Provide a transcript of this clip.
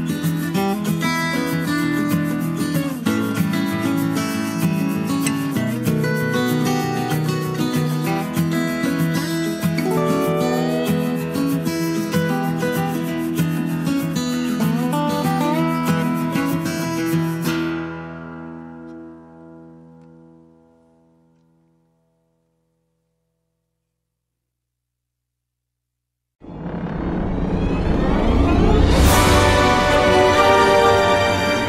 (no speech)